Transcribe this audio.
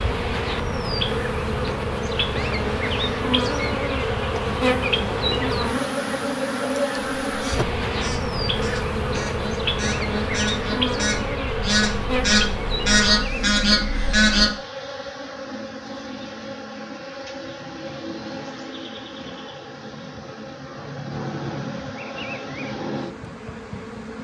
(no speech)